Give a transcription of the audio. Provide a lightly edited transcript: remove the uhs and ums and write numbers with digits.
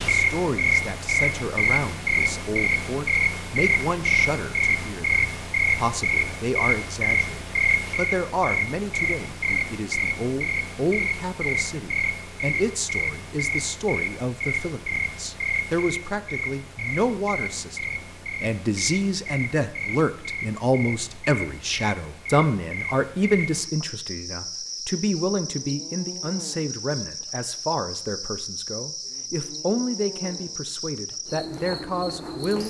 Stories that center around this old fort make one shudder to hear them. Possibly they are exaggerated, but there are many today who it is the old capital city, and its story is the story of the Philippines. There was practically no water system, and disease and death lurked in almost every shadow. Some men are even disinterested enough to be willing to be in the unsaved remnant as far as their persons go, if only they can be persuaded that their cause will